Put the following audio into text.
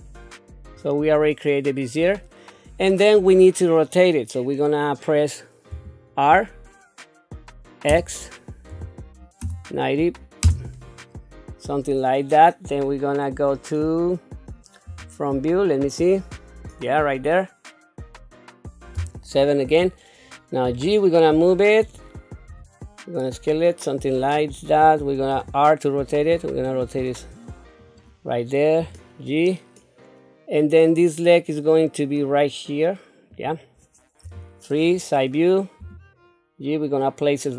So we already created this here. And then we need to rotate it. So we're gonna press R, X, 90, something like that. Then we're gonna go to from view, let me see. Yeah, right there. 7 again. Now G, we're gonna move it. We're gonna scale it, something like that. We're gonna R to rotate it. We're gonna rotate it right there, G. And then this leg is going to be right here. Yeah. 3, side view. G, we're gonna place it